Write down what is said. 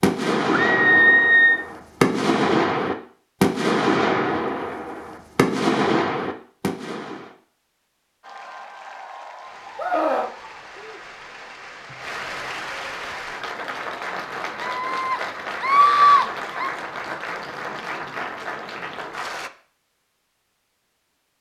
(no speech)